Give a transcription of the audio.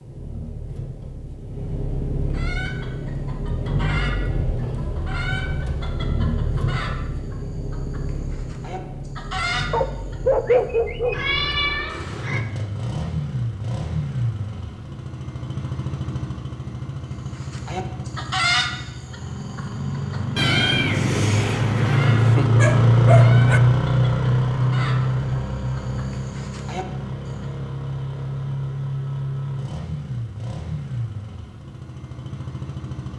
(no speech)